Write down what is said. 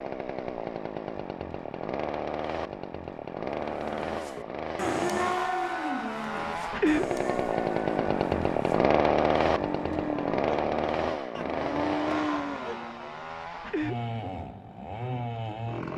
(no speech)